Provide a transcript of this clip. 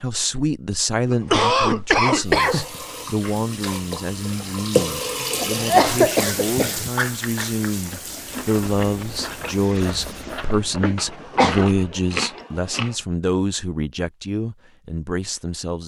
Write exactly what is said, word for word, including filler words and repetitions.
How sweet the silent backward tracings, the wanderings as in dreams, the meditation of old times resumed, their loves, joys, persons, voyages, lessons from those who reject you, embrace themselves